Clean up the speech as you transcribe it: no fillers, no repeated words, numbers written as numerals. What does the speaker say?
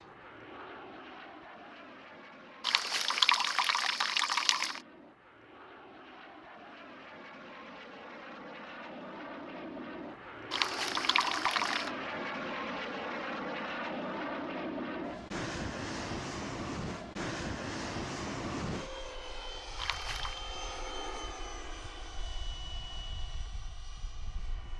(no speech)